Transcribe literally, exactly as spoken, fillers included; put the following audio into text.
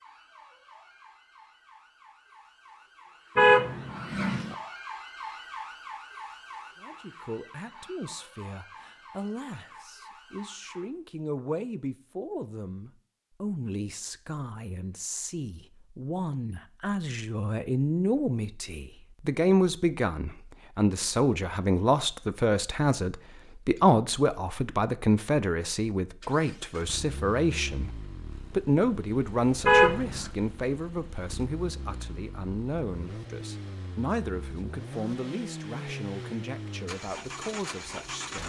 Magical atmosphere, alas, is shrinking away before them. Only sky and sea, one azure enormity. The game was begun, and the soldier having lost the first hazard, the odds were offered by the Confederacy with great vociferation. But nobody would run such a risk in favour of a person who was utterly unknown, neither of whom could form the least rational conjecture about the cause of such skill.